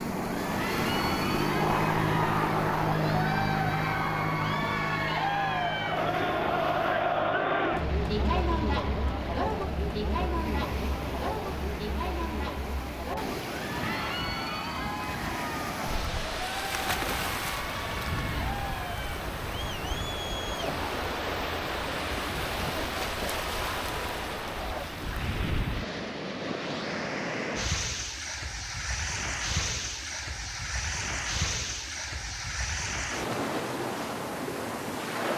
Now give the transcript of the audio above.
(no speech)